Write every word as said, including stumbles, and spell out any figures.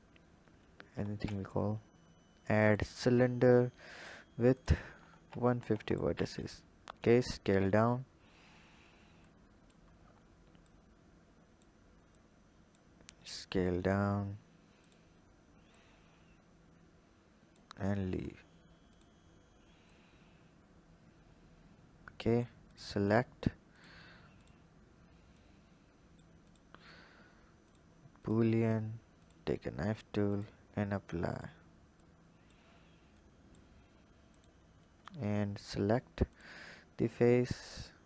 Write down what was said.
anything we call add cylinder with one hundred fifty vertices. Okay, scale down. Scale down and leave. Okay, select Boolean, take a knife tool and apply, and select the face